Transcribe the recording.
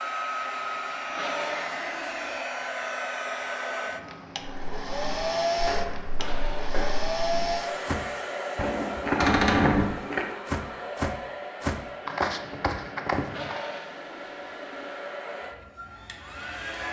(no speech)